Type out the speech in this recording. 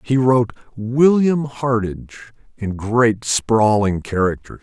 He wrote William Hardage in great sprawling characters.